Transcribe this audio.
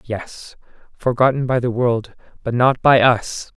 Yes, forgotten by the world, but not by us.